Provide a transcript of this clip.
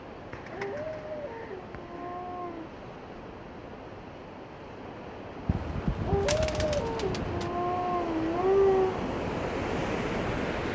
(no speech)